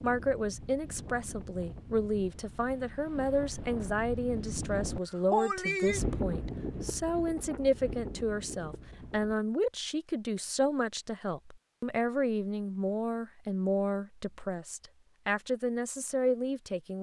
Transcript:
Margaret was inexpressibly relieved to find that her mother's anxiety and distress was lowered to this point, so insignificant to herself, and on which she could do so much to help. Every evening more and more depressed. After the necessary leave-taking